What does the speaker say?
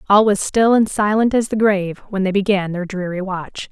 All was still and silent as the grave when they began their dreary watch.